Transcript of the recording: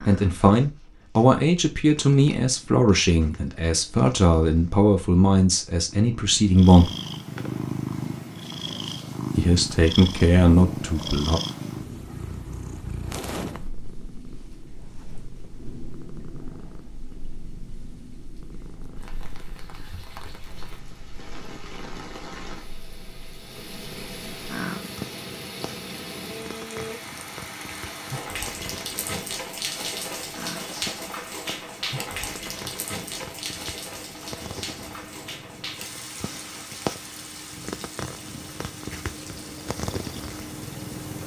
And in fine, our age appeared to me as flourishing and as fertile in powerful minds as any preceding one. He has taken care not to bluff.